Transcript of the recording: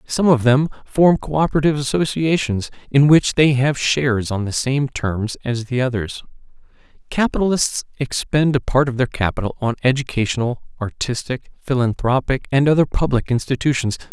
Some of them form cooperative associations in which they have shares on the same terms as the others. Capitalists expend a part of their capital on educational, artistic, philanthropic, and other public institutions